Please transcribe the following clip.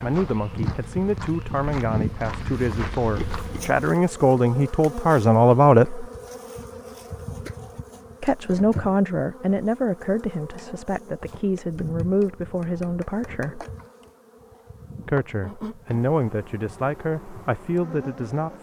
Manu the monkey had seen the two Tarmangani pass 2 days before. Chattering and scolding, he told Tarzan all about it. Ketch was no conjurer, and it never occurred to him to suspect that the keys had been removed before his own departure. Kircher, and knowing that you dislike her, I feel that it is not